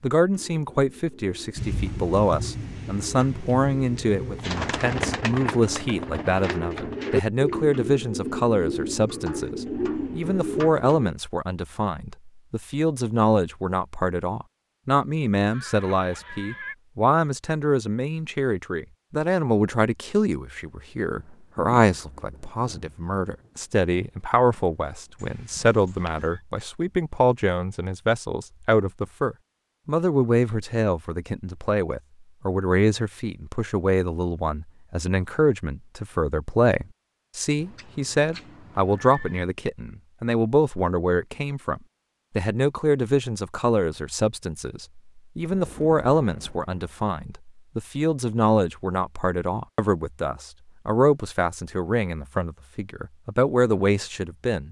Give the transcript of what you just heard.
The garden seemed quite 50 or 60 feet below us, and the sun pouring into it with an intense, moveless heat like that of an oven. They had no clear divisions of colors or substances. Even the 4 elements were undefined. The fields of knowledge were not part at all. "Not me, ma'am," said Elias P. "Why, I'm as tender as a Maine cherry tree. That animal would try to kill you if she were here. Her eyes look like positive murder." A steady and powerful west wind settled the matter by sweeping Paul Jones and his vessels out of the fir. Mother would wave her tail for the kitten to play with, or would raise her feet and push away the little one as an encouragement to further play. "See," he said, "I will drop it near the kitten, and they will both wonder where it came from." They had no clear divisions of colors or substances. Even the 4 elements were undefined. The fields of knowledge were not part at all. Covered with dust, a rope was fastened to a ring in the front of the figure, about where the waist should have been.